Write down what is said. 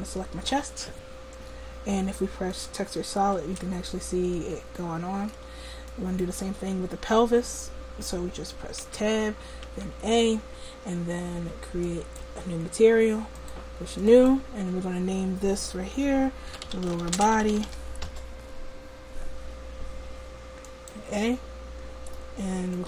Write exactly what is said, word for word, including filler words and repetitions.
select my chest, and if we press texture solid, you can actually see it going on. We want to do the same thing with the pelvis, so we just press tab, then A, and then create a new material, push new, and we're going to name this right here lower body A, and we're